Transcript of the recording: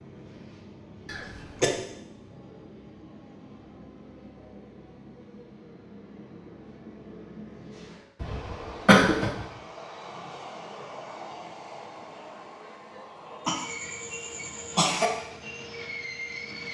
(no speech)